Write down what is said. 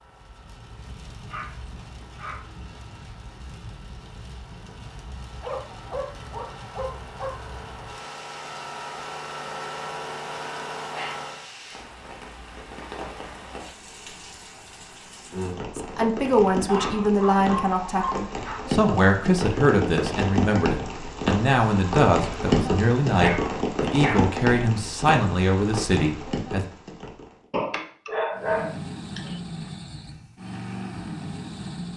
And bigger ones which even the lion cannot tackle. Somewhere Chris had heard of this and remembered it, and now in the dusk that was nearly night, the eagle carried him silently over the city.